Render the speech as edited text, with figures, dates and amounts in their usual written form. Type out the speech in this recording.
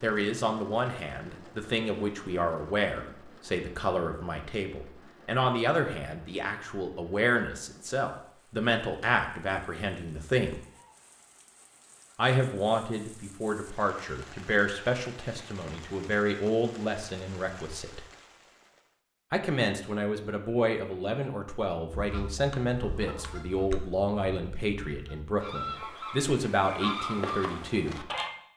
There is, on the one hand, the thing of which we are aware, say the color of my table, and on the other hand, the actual awareness itself, the mental act of apprehending the thing. I have wanted, before departure, to bear special testimony to a very old lesson and requisite. I commenced when I was but a boy of 11 or 12 writing sentimental bits for the old Long Island Patriot in Brooklyn. This was about 1832.